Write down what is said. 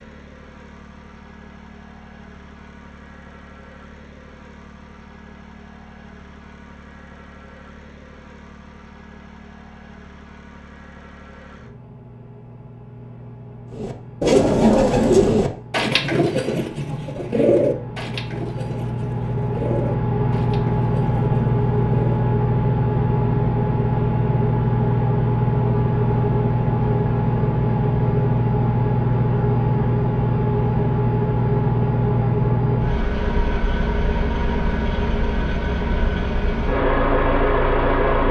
(no speech)